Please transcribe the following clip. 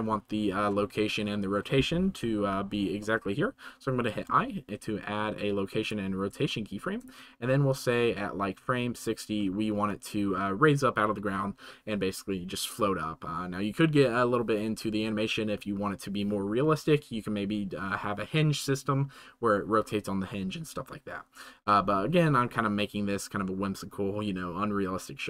I want the location and the rotation to be exactly here. So I'm going to hit I to add a location and rotation keyframe. And then we'll say at like frame 60, we want it to raise up out of the ground and basically just float up. Now you could get a little bit into the animation if you want it to be more realistic. You can maybe have a hinge system where it rotates on the hinge and stuff like that. But again, I'm kind of making this kind of a whimsical, you know, unrealistic show.